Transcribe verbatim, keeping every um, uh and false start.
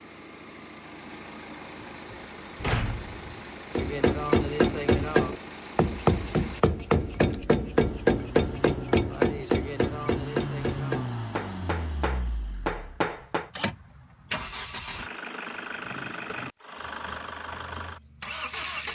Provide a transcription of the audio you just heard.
Taking it on, it is taking it off. Buddies, you're getting it on, it is taking it off.